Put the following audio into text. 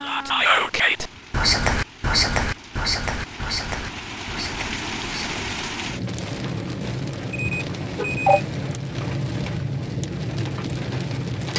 Diocate.